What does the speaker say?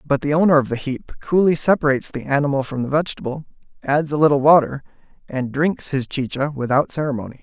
but the owner of the heap coolly separates the animal from the vegetable, adds a little water, and drinks his chicha without ceremony.